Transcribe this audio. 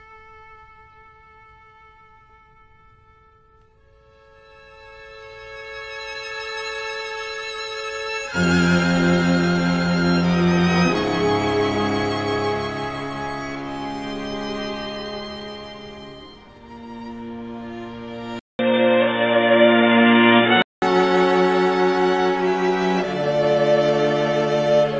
(no speech)